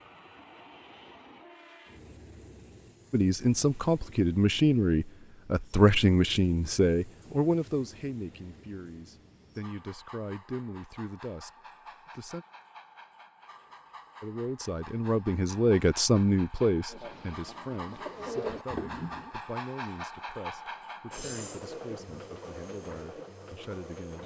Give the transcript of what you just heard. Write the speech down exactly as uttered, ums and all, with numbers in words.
In some complicated machinery, a threshing machine, say, or one of those haymaking furies. Then you descry dimly through the dusk the scent by the roadside and rubbing his leg at some new place, and his friend, sympathetic, but by no means depressed, preparing the displacement of the handlebar and shut it again.